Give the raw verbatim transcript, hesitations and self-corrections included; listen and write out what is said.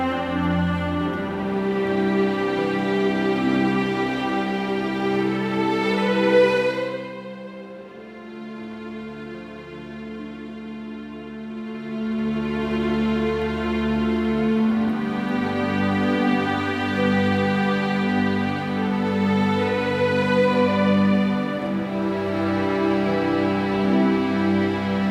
(no speech)